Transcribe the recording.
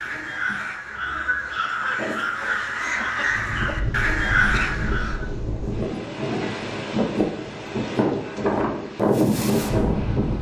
(no speech)